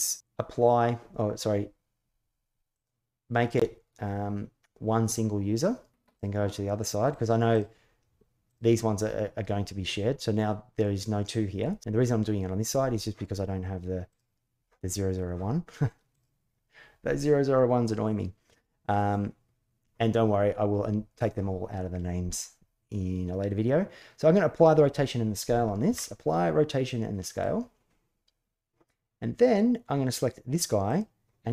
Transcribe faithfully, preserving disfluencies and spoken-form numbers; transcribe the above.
apply, oh, sorry, make it um, one single user, then go to the other side, because I know these ones are, are going to be shared. So now there is no two here. And the reason I'm doing it on this side is just because I don't have the, the zero zero one. Those zero zero ones annoy me. Um, and don't worry, I will take them all out of the names in a later video. So I'm going to apply the rotation and the scale on this. Apply rotation and the scale. And then I'm going to select this guy